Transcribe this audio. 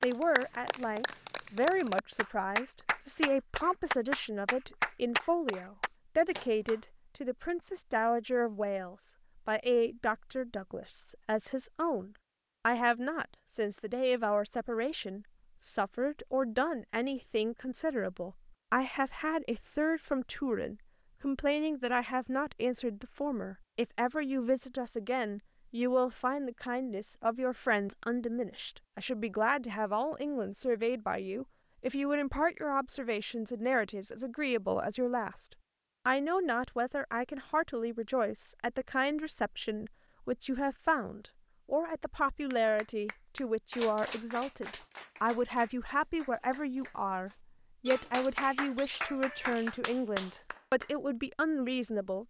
They were, at length, very much surprised to see a pompous edition of it in folio, dedicated to the Princess Dowager of Wales, by a Dr. Douglas, as his own. I have not, since the day of our separation, suffered or done anything considerable. I have had a third from Turin, complaining that I have not answered the former. If ever you visit us again, you will find the kindness of your friends undiminished. I should be glad to have all England surveyed by you, if you would impart your observations and narratives as agreeable as your last. I know not whether I can heartily rejoice at the kind reception which you have found, or at the popularity to which you are exalted. I would have you happy wherever you are, yet I would have you wish to return to England. But it would be unreasonable